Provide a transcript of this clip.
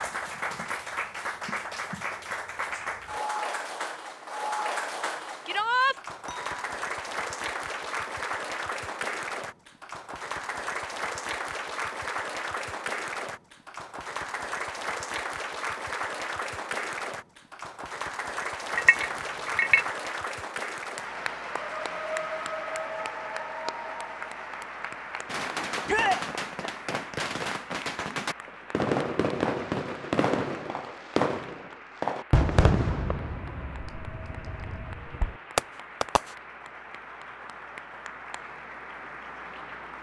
Get off!